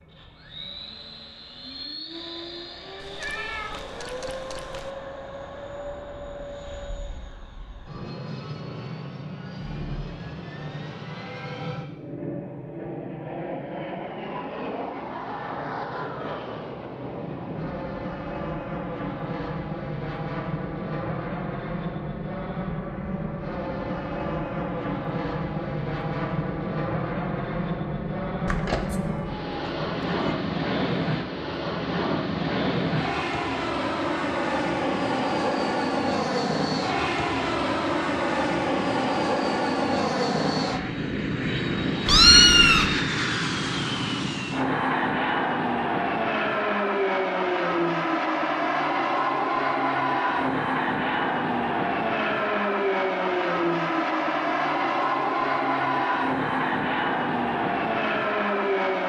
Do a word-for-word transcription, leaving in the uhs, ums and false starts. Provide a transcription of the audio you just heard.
(no speech)